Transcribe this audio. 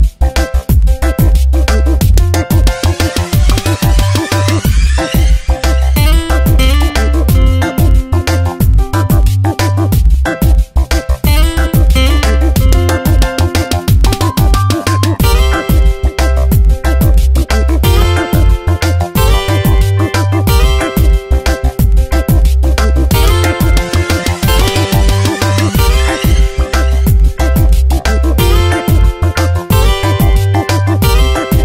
(no speech)